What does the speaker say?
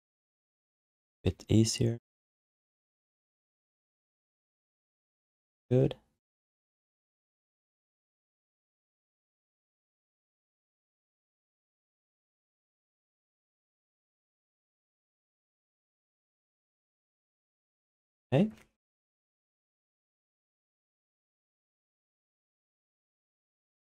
bit easier. Good. Okay.